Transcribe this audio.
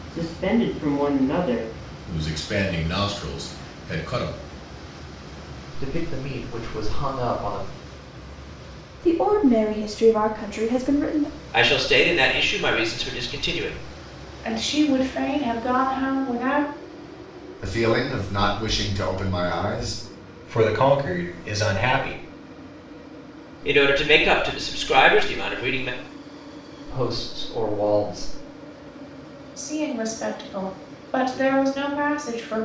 suspended from one another, whose expanding nostrils had cut him. Depict the meat which was hung up on a... The ordinary history of our country has been written. I shall state in that issue my reasons for discontinuing. And she would fain have gone home without... The feeling of not wishing to open my eyes. For the conquered is unhappy. In order to make up to the subscribers the amount of reading posts or walls. Seeing was spectacle, but there was no passage for